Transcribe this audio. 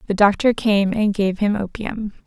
The doctor came and gave him opium.